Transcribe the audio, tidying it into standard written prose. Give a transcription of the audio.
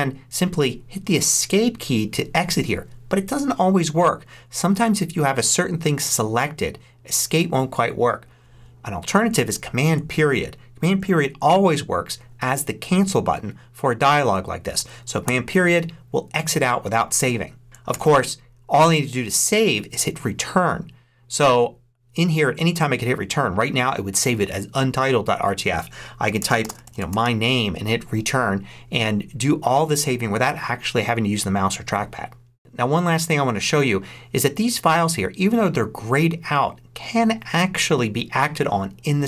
and simply hit the Escape key to exit here. But it doesn't always work. Sometimes if you have a certain thing selected, Escape won't quite work. An alternative is Command Period. Command Period always works as the cancel button for a dialog like this. So Command Period will exit out without saving. Of course, all I need to do to save is hit Return. So in here at any time I can hit Return. Right now it would save it as untitled.rtf. I can type my name and hit Return and do all the saving without actually having to use the mouse or trackpad. Now one last thing I want to show you is that these files here, even though they're grayed out, can actually be acted on in the